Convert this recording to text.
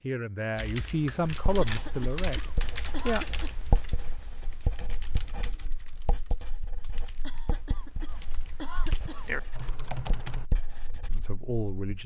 Here and there you see some columns still erect. Yeah. Here. So all religious